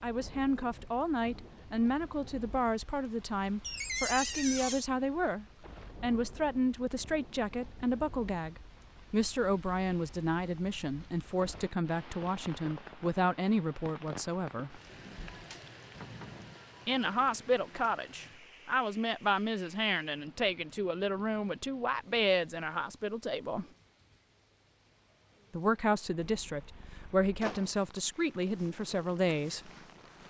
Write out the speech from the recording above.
I was handcuffed all night and manacled to the bars part of the time for asking the others how they were, and was threatened with a straitjacket and a buckle gag. Mr. O'Brien was denied admission and forced to come back to Washington without any report whatsoever. In the hospital cottage, I was met by Mrs. Herndon and taken to a little room with 2 white beds and a hospital table. The workhouse to the district, where he kept himself discreetly hidden for several days.